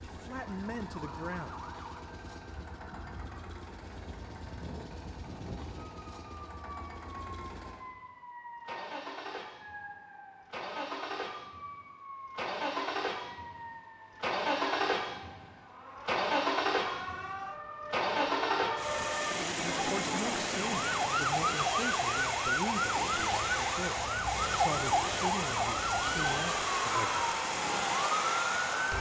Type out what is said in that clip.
Flatten men to the ground.